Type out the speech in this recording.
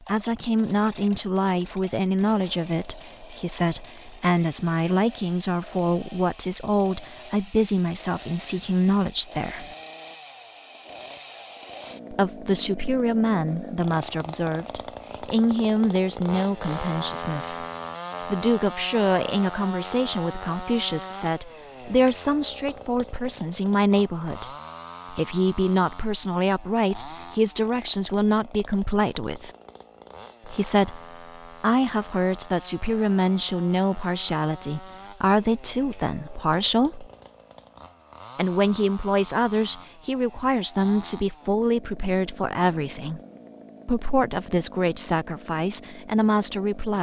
"As I came not into life with any knowledge of it," he said, "and as my likings are for what is old, I busy myself in seeking knowledge there." Of the superior man, the Master observed, "In him there is no contentiousness." The Duke of Sheh in a conversation with Confucius said, "There are some straightforward persons in my neighborhood. If he be not personally upright, his directions will not be complied with." He said, "I have heard that superior men show no partiality. Are they too, then, partial? And when he employs others, he requires them to be fully prepared for everything." Purport of this great sacrifice, and the Master replied,